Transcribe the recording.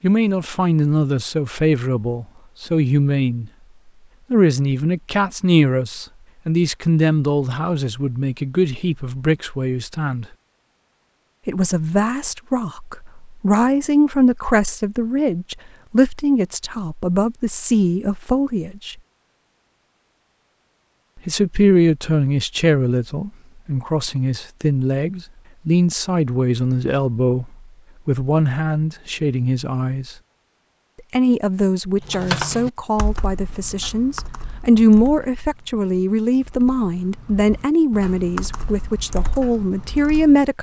You may not find another so favorable, so humane. There isn't even a cat near us, and these condemned old houses would make a good heap of bricks where you stand." It was a vast rock, rising from the crest of the ridge, lifting its top above the sea of foliage. His superior, turning his chair a little, and crossing his thin legs, leaned sideways on his elbow, with one hand shading his eyes. "Any of those which are so called by the physicians, and do more effectually relieve the mind than any remedies with which the whole materia medica